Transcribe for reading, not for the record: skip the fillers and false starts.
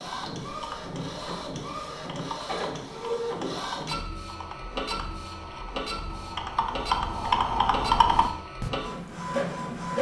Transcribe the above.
(no speech)